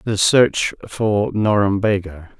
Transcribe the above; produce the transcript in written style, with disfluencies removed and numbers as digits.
The search for Norumbega.